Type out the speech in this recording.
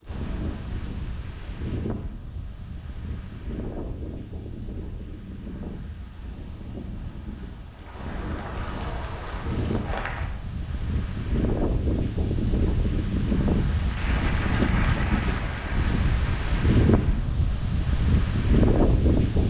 (no speech)